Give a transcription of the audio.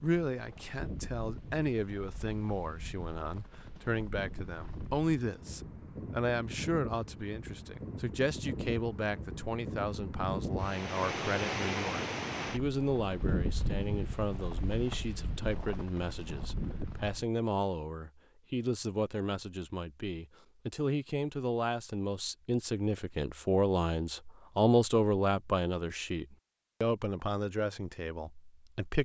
"Really I can't tell any of you a thing more," she went on, turning back to them. "Only this, and I am sure it ought to be interesting. Suggest you cable back the £20,000 lying our credit in New York." He was in the library, standing in front of those many sheets of typewritten messages, passing them all over, heedless of what their messages might be, until he came to the last and most insignificant 4 lines, almost overlapped by another sheet. He opened upon the dressing table and picked